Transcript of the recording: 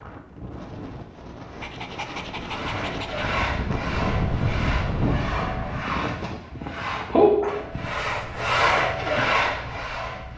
(no speech)